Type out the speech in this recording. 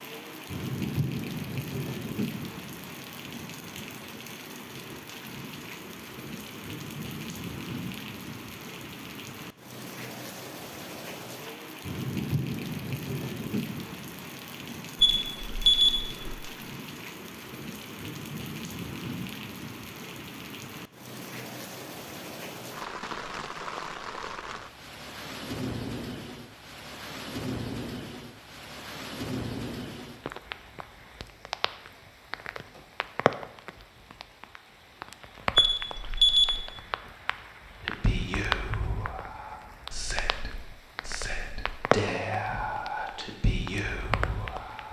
Dare to be you.